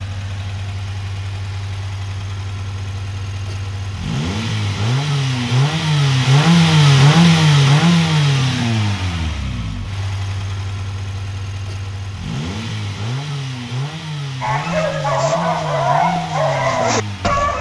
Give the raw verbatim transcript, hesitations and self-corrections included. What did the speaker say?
(no speech)